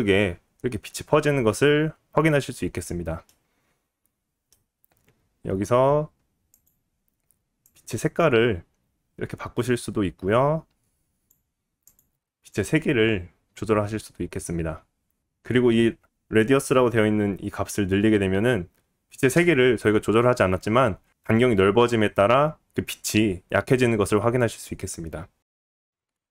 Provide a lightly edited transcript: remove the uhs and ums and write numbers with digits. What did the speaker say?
이렇게 빛이 퍼지는 것을 확인하실 수 있겠습니다. 여기서 빛의 색깔을 이렇게 바꾸실 수도 있고요. 빛의 세기를 조절하실 수도 있겠습니다. 그리고 이 레디어스라고 되어 있는 이 값을 늘리게 되면은 빛의 세기를 저희가 조절하지 않았지만 반경이 넓어짐에 따라 그 빛이 약해지는 것을 확인하실 수 있겠습니다.